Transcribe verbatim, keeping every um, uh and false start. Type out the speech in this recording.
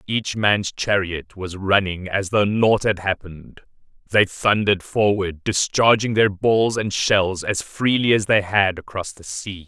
Each man's chariot was running as though naught had happened. They thundered forward, discharging their balls and shells as freely as they had across the sea.